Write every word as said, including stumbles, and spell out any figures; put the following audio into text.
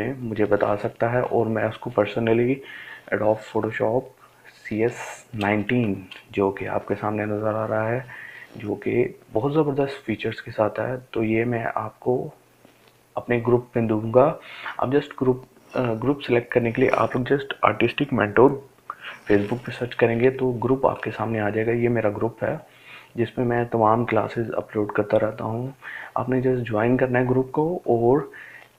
मुझे बता सकता है और मैं उसको personally adobe Photoshop C S nineteen जो कि आपके सामने नज़र आ रहा है, जो कि बहुत ज़बरदस्त फीचर्स के साथ है, तो ये मैं आपको अपने ग्रुप में दूंगा। आप जस्ट ग्रुप ग्रुप सेलेक्ट करने के लिए आप लोग जस्ट आर्टिस्टिक मेंटोर फेसबुक पे सर्च करेंगे तो ग्रुप आपके सामने आ जाएगा। ये मेरा ग्रुप है जिसमें मैं तमाम क्लासेस अपलोड करता रहता हूँ। आपने जस्ट ज्वाइन करना है ग्रुप को और